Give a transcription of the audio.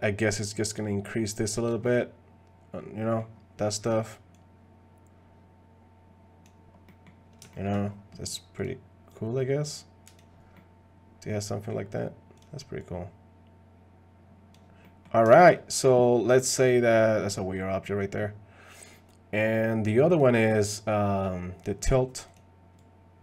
I guess it's just going to increase this a little bit, you know, that stuff. You know, that's pretty cool, I guess. Do you have something like that? That's pretty cool. All right, so let's say that that's a weird object right there. And the other one is the tilt.